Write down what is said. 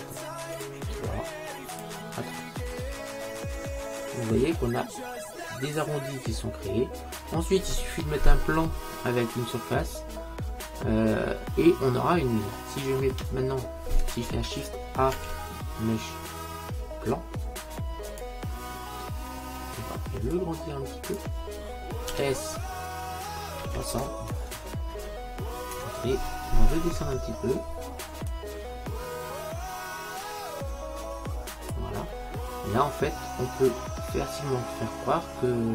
Vous voyez qu'on a des arrondis qui sont créés. Ensuite, il suffit de mettre un plan avec une surface et on aura une ligne. Si je mets maintenant, si je fais un Shift A, mèche plan, on va le grandir un petit peu. S 300 et on va redescendre un petit peu. Voilà. Et là en fait, on peut facilement faire croire que